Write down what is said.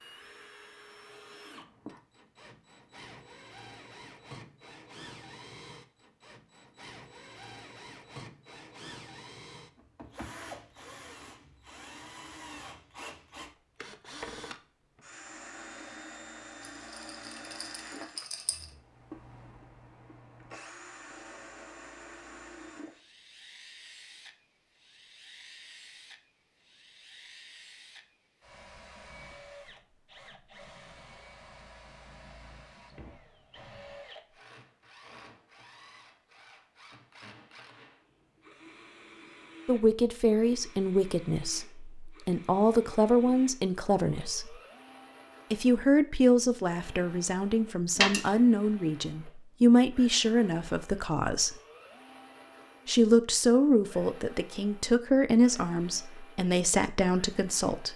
The wicked fairies in wickedness, and all the clever ones in cleverness. If you heard peals of laughter resounding from some unknown region, you might be sure enough of the cause. She looked so rueful that the king took her in his arms, and they sat down to consult.